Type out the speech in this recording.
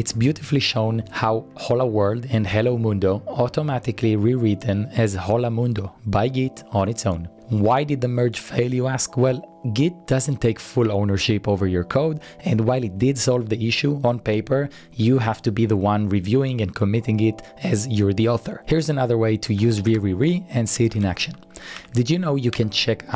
It's beautifully shown how Hola World and Hello Mundo automatically rewritten as Hola Mundo by Git on its own. Why did the merge fail, you ask? Well, Git doesn't take full ownership over your code, and while it did solve the issue on paper, you have to be the one reviewing and committing it as you're the author. Here's another way to use re and see it in action. Did you know you can check